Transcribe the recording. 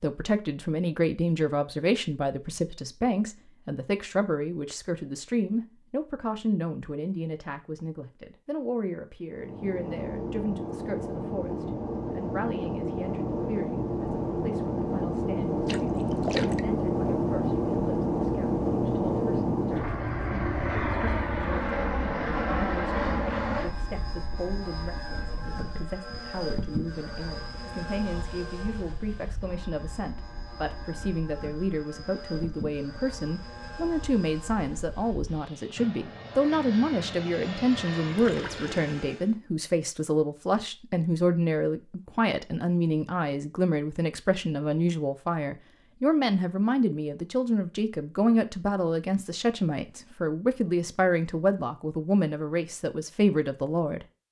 Though protected from any great danger of observation by the precipitous banks and the thick shrubbery which skirted the stream, no precaution known to an Indian attack was neglected. Then a warrior appeared, here and there, driven to the skirts of the forest, and rallying as he entered the clearing, as if the place where the final stand was to be made, and entered by a burst from the lips of the scout, which told persons to with steps as bold and reckless as if he possessed the power to move in air. His companions gave the usual brief exclamation of assent, but perceiving that their leader was about to lead the way in person, one or two made signs that all was not as it should be. "Though not admonished of your intentions in words," returned David, whose face was a little flushed, and whose ordinarily quiet and unmeaning eyes glimmered with an expression of unusual fire, "your men have reminded me of the children of Jacob going out to battle against the Shechemites, for wickedly aspiring to wedlock with a woman of a race that was favored of the Lord."